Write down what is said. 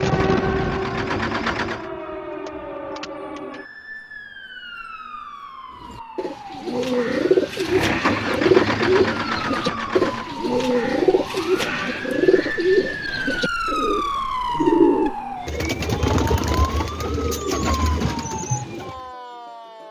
(no speech)